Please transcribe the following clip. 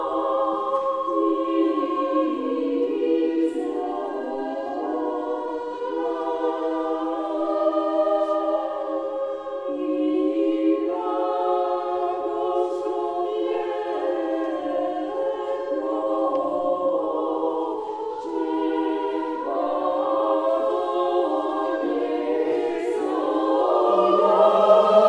(no speech)